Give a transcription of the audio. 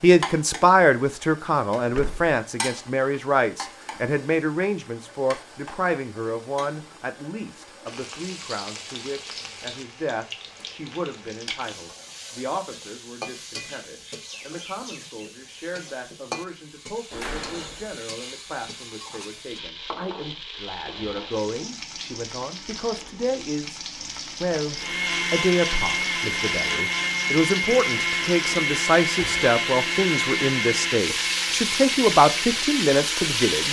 He had conspired with Tyrconnell and with France against Mary's rights, and had made arrangements for depriving her of one, at least, of the 3 crowns to which, at his death, she would have been entitled. The officers were discontented, and the common soldiers shared that aversion to popery that was general in the class from which they were taken. I am glad you're going, she went on, because today is, well, a day apart, Mr. Berry. It was important to take some decisive step while things were in this state. It should take you about 15 minutes to the village,